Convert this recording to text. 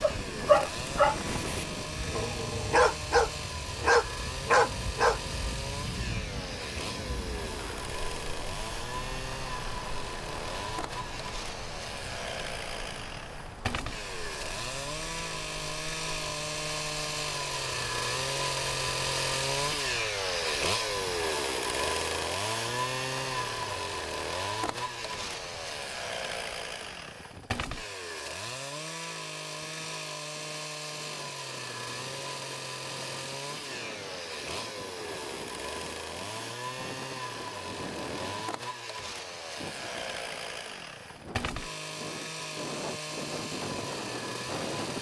(no speech)